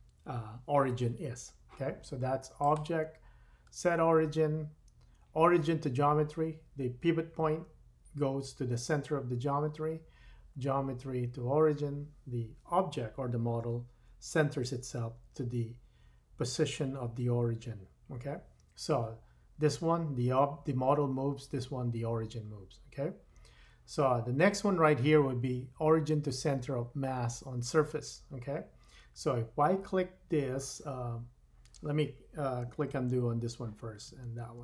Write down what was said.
origin is. Okay, so that's object, set origin, origin to geometry. The pivot point goes to the center of the geometry, geometry to origin. The object or the model centers itself to the position of the origin. Okay, so this one, the model moves, this one, the origin moves. Okay, so the next one right here would be origin to center of mass on surface. Okay, so if I click this, let me click undo on this one first and that one.